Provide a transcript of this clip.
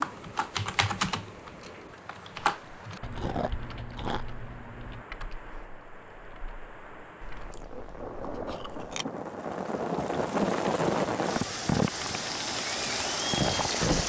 (no speech)